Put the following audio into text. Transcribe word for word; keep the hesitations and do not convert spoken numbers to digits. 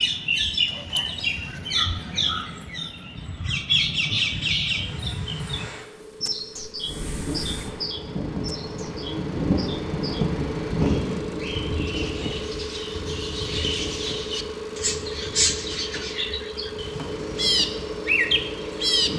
(no speech)